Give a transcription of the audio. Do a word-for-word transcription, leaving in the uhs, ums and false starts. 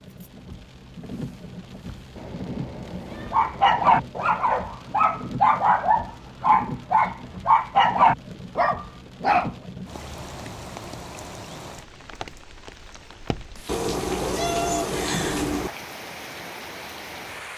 (no speech)